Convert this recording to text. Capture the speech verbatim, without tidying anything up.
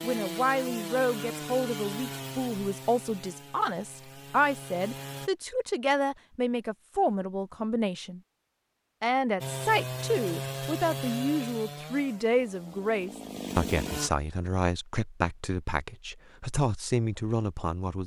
When a wily rogue gets hold of a weak fool who is also dishonest, I said, the two together may make a formidable combination. And at sight, too, without the usual three days of grace. Again the sight, and her eyes crept back to the package, her thoughts seeming to run upon what was